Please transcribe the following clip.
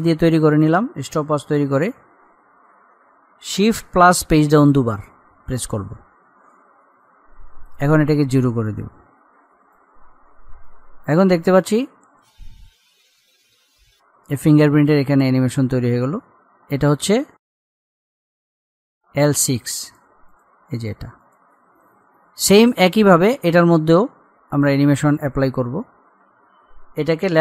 দিয়ে তৈরি করে নিলাম, স্টপওয়াচ তৈরি করে শিফট প্লাস পেজ ডাউন দুবার প্রেস করব। এখন এটাকে 0 করে দেব। এখন দেখতে পাচ্ছি এই ফিঙ্গারপ্রিন্টের এখানে অ্যানিমেশন তৈরি হয়ে গেল। এটা হচ্ছে L6, এই যে এটা সেম একইভাবে এটার মধ্যেও আমরা অ্যানিমেশন অ্যাপ্লাই করব। এটাকে